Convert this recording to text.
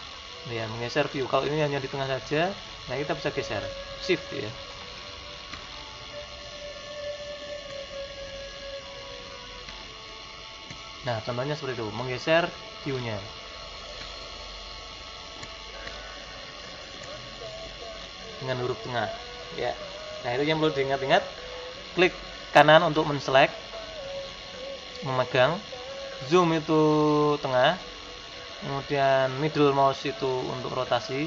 Ya, menggeser view. Kalau ini hanya di tengah saja, nah kita bisa geser shift ya. Nah, contohnya seperti itu, menggeser view-nya. Dengan huruf tengah ya. Nah, itu yang perlu diingat-ingat. Klik kanan untuk men-select, memegang. Zoom itu tengah, kemudian middle mouse itu untuk rotasi.